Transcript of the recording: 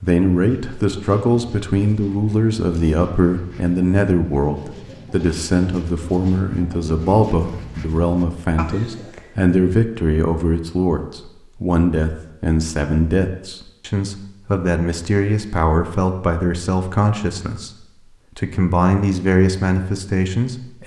They narrate the struggles between the rulers of the upper and the netherworld, the descent of the former into Xibalba, the realm of phantoms, and their victory over its lords, 1 death and 7 deaths, of that mysterious power felt by their self-consciousness. To combine these various manifestations